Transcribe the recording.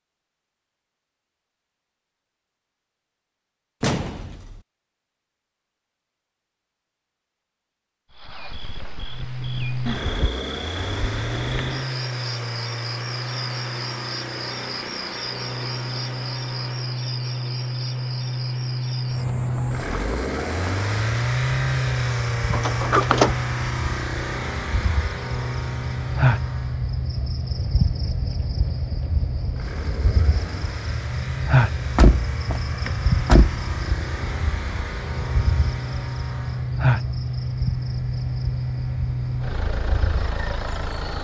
(no speech)